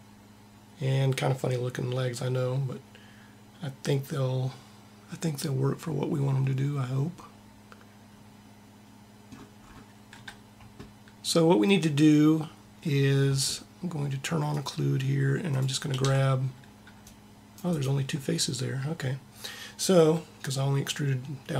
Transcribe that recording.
And kind of funny looking legs, I know, but I think they'll work for what we want them to do, I hope. So what we need to do is I'm going to turn on occlude here, and I'm just going to grab, oh, there's only 2 faces there, okay. So, because I only extruded down